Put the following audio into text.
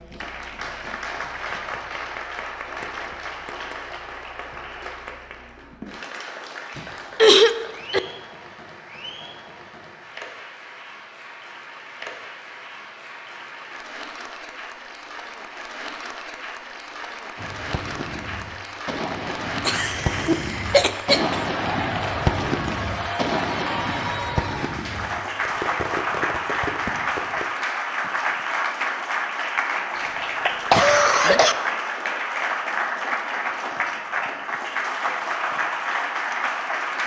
(no speech)